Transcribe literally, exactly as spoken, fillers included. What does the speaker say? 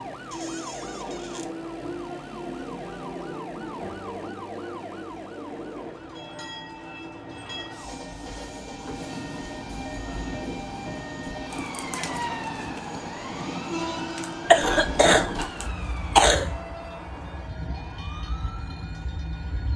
(no speech)